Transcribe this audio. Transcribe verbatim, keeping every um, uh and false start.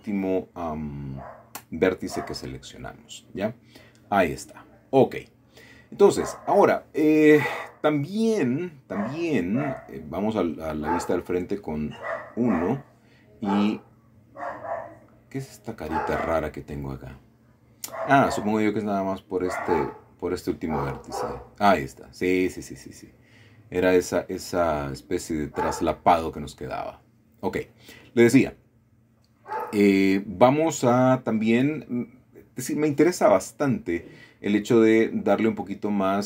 último um, vértice que seleccionamos, ¿ya? Ahí está. Ok. Entonces, ahora, eh, también, también, eh, vamos a, a la vista del frente con uno y... ¿Qué es esta carita rara que tengo acá? Ah, supongo yo que es nada más por este, por este último vértice. Ahí está. Sí, sí, sí, sí, sí. Era esa, esa especie de traslapado que nos quedaba. Ok. Le decía, eh, vamos a también... Es decir, me interesa bastante el hecho de darle un poquito más